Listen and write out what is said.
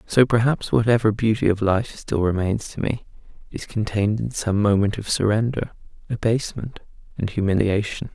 So perhaps whatever beauty of life still remains to me is contained in some moment of surrender, abasement, and humiliation.